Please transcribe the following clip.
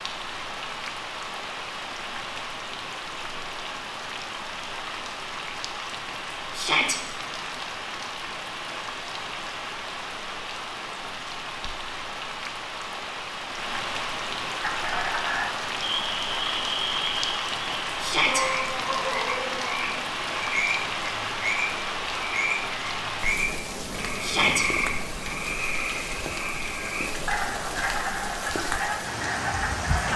Shit!